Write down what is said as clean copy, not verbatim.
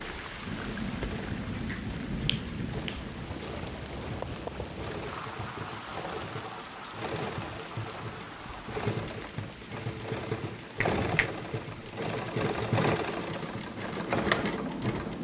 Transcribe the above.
(no speech)